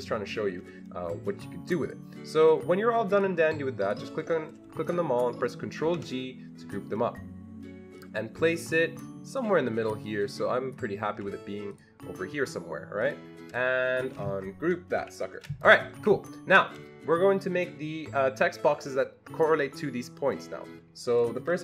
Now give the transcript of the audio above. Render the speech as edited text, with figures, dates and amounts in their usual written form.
trying to show you what you can do with it. So when you're all done and dandy with that, just click on them all and press Ctrl-G to group them up. And place it somewhere in the middle here, so I'm pretty happy with it being over here somewhere, alright? And ungroup that sucker. Alright, cool. Now, we're going to make the text boxes that correlate to these points now. So the first